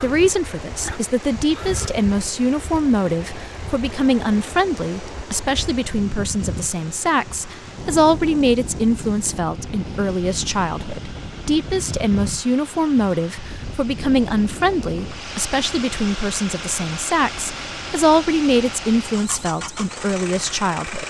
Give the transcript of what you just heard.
The reason for this is that the deepest and most uniform motive for becoming unfriendly, especially between persons of the same sex, has already made its influence felt in earliest childhood. Deepest and most uniform motive for becoming unfriendly, especially between persons of the same sex, has already made its influence felt in earliest childhood.